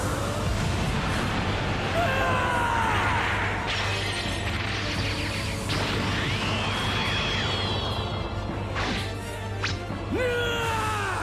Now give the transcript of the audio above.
(no speech)